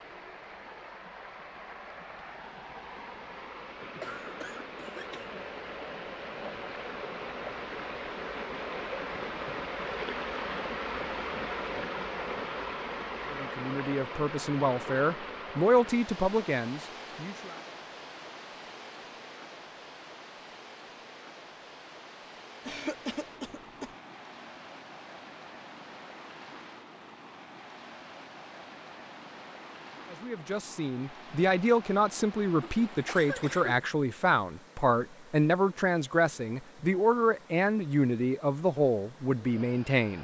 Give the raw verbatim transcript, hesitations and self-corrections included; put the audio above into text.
Community of purpose and welfare, loyalty to public ends, mutuality. As we have just seen, the ideal cannot simply repeat the traits which are actually found, part, and never transgressing, the order and unity of the whole would be maintained.